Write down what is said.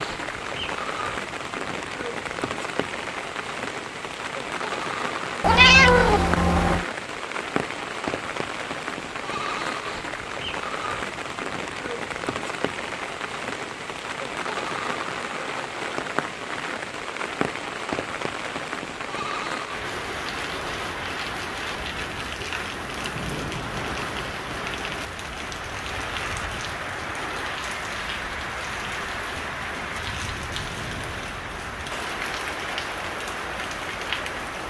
(no speech)